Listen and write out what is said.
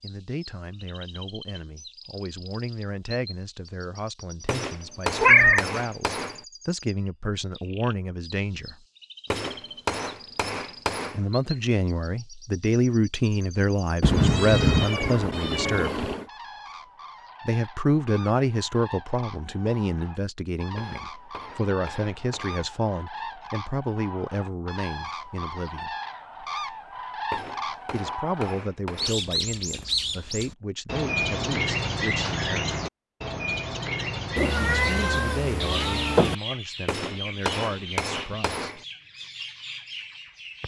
In the daytime, they are a noble enemy, always warning their antagonist of their hostile intentions by screaming their rattles, thus giving a person a warning of his danger. In the month of January, the daily routine of their lives was rather unpleasantly disturbed. They have proved a knotty historical problem to many in investigating mining, for their authentic history has fallen, and probably will ever remain, in oblivion. It is probable that they were killed by Indians, a fate which they, at least, richly earned. The experience of the day, however, admonished them to be on their guard against surprise.